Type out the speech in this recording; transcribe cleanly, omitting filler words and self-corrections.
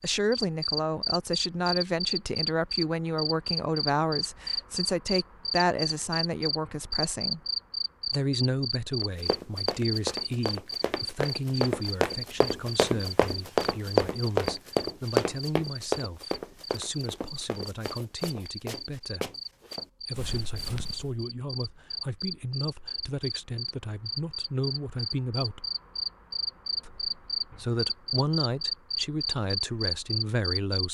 Assuredly, Niccolo, else I should not have ventured to interrupt you when you are working out of hours, since I take that as a sign that your work is pressing. There is no better way, my dearest E, of thanking you for your affectionate concern for me during my illness than by telling you myself, as soon as possible, that I continue to get better. Ever since I first saw you at Yarmouth, I've been in love to that extent that I've not known what I've been about. So that one night she retired to rest in very low